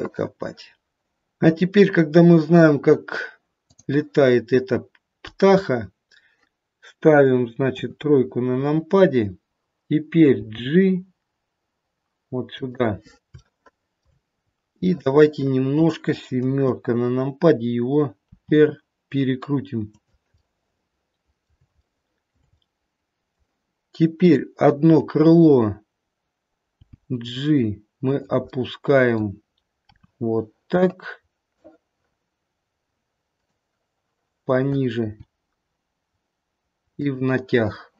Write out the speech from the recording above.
копать. А теперь, когда мы знаем, как летает эта птаха, ставим, значит, тройку на нампаде. Теперь G вот сюда. И давайте немножко семерка на нампаде его R перекрутим. Теперь одно крыло G мы опускаем вот так пониже и в натяг.